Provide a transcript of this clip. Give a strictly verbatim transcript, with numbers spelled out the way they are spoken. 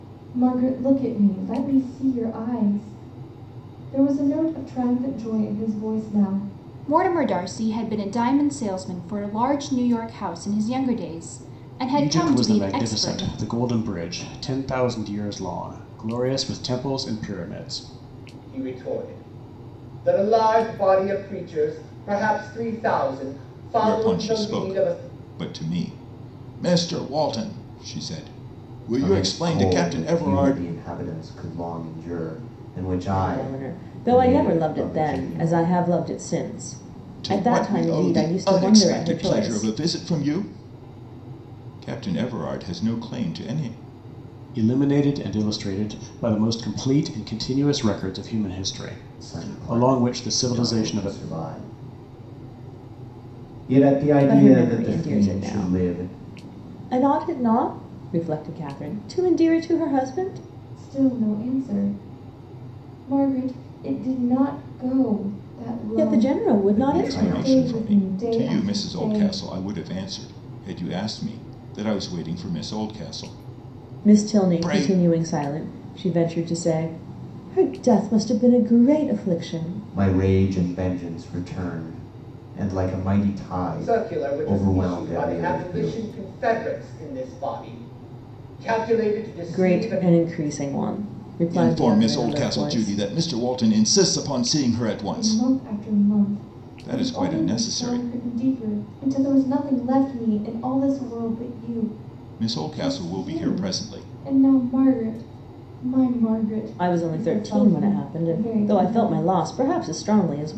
Margaret, look at me. Let me see your eyes. There was a note of triumphant joy in his voice now. Mortimer Darcy had been a diamond salesman for a large New York house in his younger days, and had Egypt come to be an expert. The Golden Bridge, ten thousand years long, glorious with temples and pyramids. He retorted. That a large body of preachers, perhaps three thousand, followed the lead of a... But to me. Mister Walton, she said, will you explain to Captain Everard... the inhabitants could long endure, in which I... Though I never loved it then, as I have loved it since. At that time, indeed, I used to wonder at her choice. Pleasure of a visit from you? Captain Everard has no claim to any. Illuminated and illustrated by the most complete and continuous records of human history, along which the civilization of it survived. Yet at the idea that the Queen should live... And ought it not, reflected Catherine, to endear it to her husband? Still no answer. Margaret, it did not go that long. Yet the General would not answer. To you, Missus Oldcastle, I would have answered, had you asked me, that I was waiting for Miss Oldcastle. Miss Tilney, Pray. continuing silent, she ventured to say, her death must have been a great affliction. My rage and vengeance returned, and like a mighty tide, circular with overwhelmed by the abolition Confederates in this body, calculated to deceive great and, and increasing one. Inform Miss Oldcastle, Judy, that Mister Walton insists upon seeing her at once. Month after month. That is quite unnecessary. Deeper, until there was nothing left me in all this world but you. Miss Oldcastle will be here presently. And now Margaret, my Margaret. I was only thirteen when it happened, and though I felt my loss perhaps as strongly as